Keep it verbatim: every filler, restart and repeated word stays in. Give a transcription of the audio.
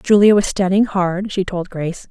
Julia was studying hard, she told Grace.